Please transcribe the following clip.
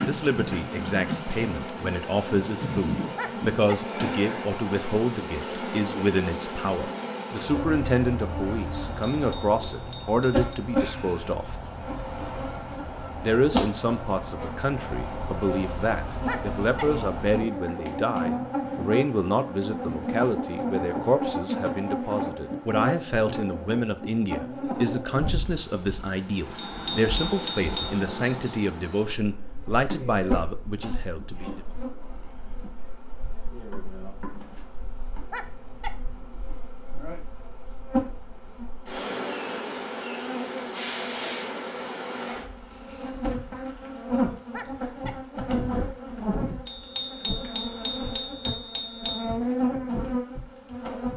This liberty exacts payment when it offers its food, because to give or to withhold the gift is within its power. The superintendent of police, coming across it, ordered it to be disposed of. There is in some parts of the country a belief that, if lepers are buried when they die, rain will not visit the locality where their corpses have been deposited. What I have felt in the women of India is the consciousness of this ideal, their simple faith in the sanctity of devotion, lighted by love which is held to be divine. Here we go. All right.